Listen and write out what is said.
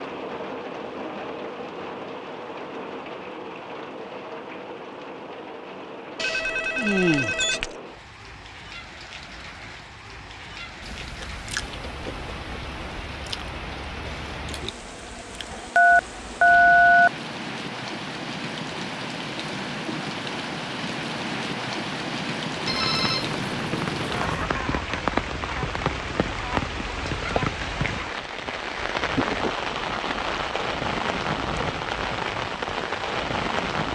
(no speech)